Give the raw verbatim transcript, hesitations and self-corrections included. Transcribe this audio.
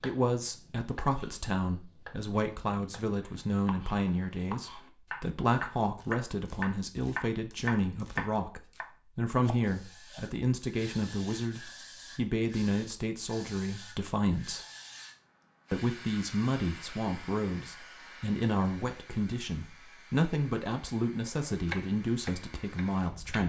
It was at the Prophet's Town, as White Cloud's village was known in pioneer days, that Black Hawk rested upon his ill-fated journey up the rock, and from here, at the instigation of the wizard, he bade the United States soldiery defiance. But with these muddy swamp roads, and in our wet condition, nothing but absolute necessity would induce us to take a mile's tramp.